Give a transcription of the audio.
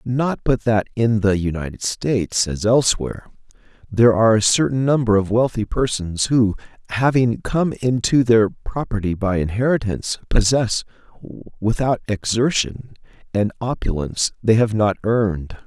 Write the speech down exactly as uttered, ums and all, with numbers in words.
not put that in the United States as elsewhere. There are a certain number of wealthy persons who, having come into their property by inheritance, possess, without exertion, an opulence they have not earned.